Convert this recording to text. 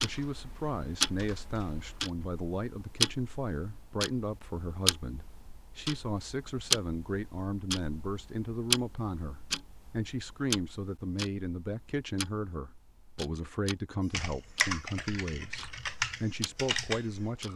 but she was surprised, nay astonished, when by the light of the kitchen fire brightened up for her husband, she saw 6 or 7 great armed men burst into the room upon her, and she screamed so that the maid in the back kitchen heard her, but was afraid to come to help in country ways, and she spoke quite as much of